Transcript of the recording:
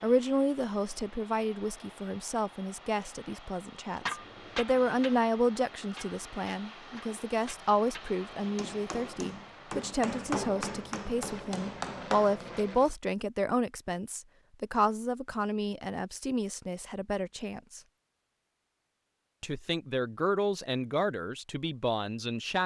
Originally, the host had provided whiskey for himself and his guest at these pleasant chats, but there were undeniable objections to this plan, because the guest always proved unusually thirsty, which tempted his host to keep pace with him, while if they both drank at their own expense, the causes of economy and abstemiousness had a better chance. To think their girdles and garters to be bonds and shackles.